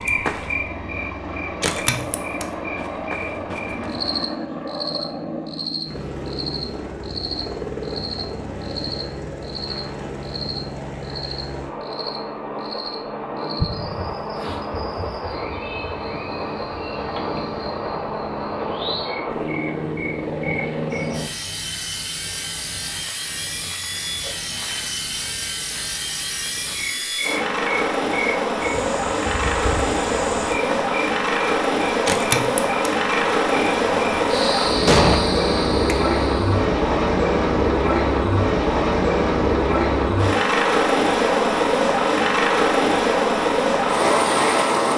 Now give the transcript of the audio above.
(no speech)